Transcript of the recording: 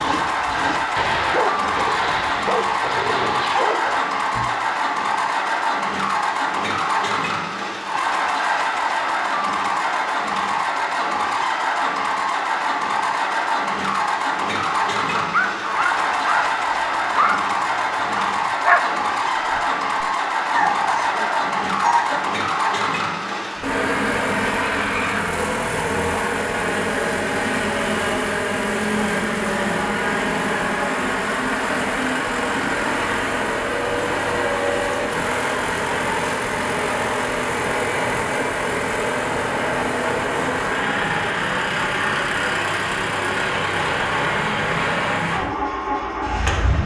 (no speech)